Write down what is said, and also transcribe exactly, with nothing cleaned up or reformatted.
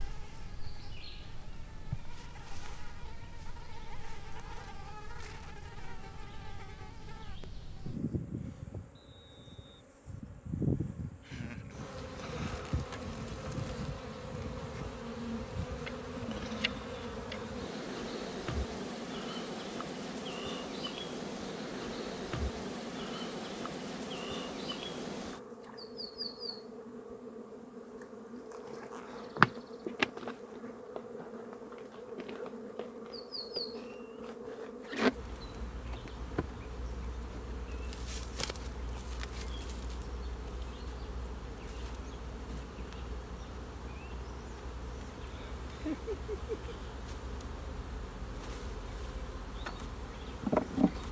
(no speech)